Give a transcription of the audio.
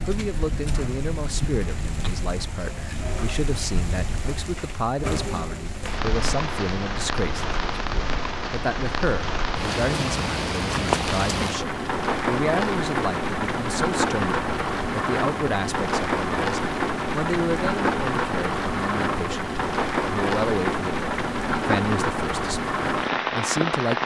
Could we have looked into the innermost spirit of him and his life's partner, we should have seen that, mixed with the pride of his poverty, there was some feeling of disgrace that he was poor, but that with her, regarding this matter, there was neither pride nor shame. The realities of life had become so stern to her that the outward aspects of her lives, when they were again in the corner carriage behind their patient, and they were well away from the door, Fanny was the first to speak, and seemed to like